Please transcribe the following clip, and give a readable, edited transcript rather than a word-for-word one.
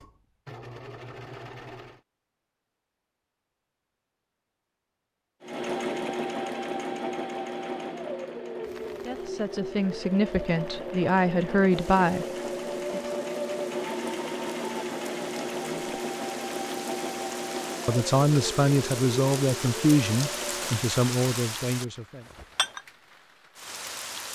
Death sets a thing significant, the eye had hurried by. By the time the Spaniards had resolved their confusion into some order of dangerous offence.